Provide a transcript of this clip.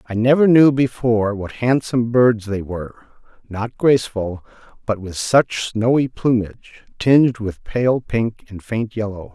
I never knew before what handsome birds they were, not graceful, but with such snowy plumage, tinged with pale pink and faint yellow.